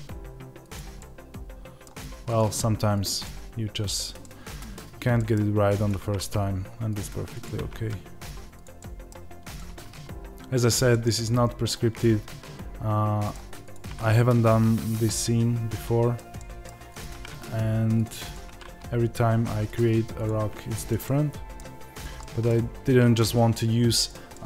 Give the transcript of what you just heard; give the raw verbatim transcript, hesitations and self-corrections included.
Well, sometimes you just can't get it right on the first time, and that's perfectly okay. As I said, this is not prescripted. Uh, I haven't done this scene before, and every time I create a rock it's different. But I didn't just want to use